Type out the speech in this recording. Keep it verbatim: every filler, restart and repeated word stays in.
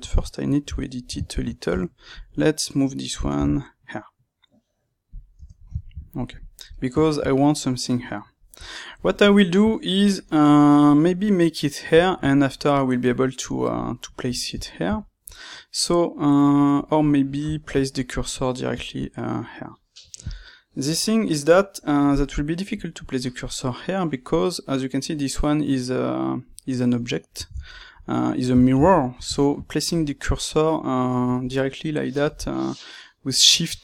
first I need to edit it a little. Let's move this one here. Okay, because I want something here. What I will do is uh, maybe make it here, and after I will be able to uh, to place it here. So, uh, or maybe place the cursor directly uh, here. The thing is that uh, that will be difficult to place the cursor here, because as you can see, this one is uh, is an object, uh, is a mirror. So placing the cursor uh, directly like that uh, with Shift